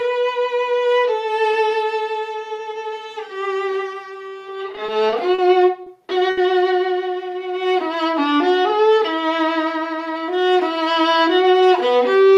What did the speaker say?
(no speech)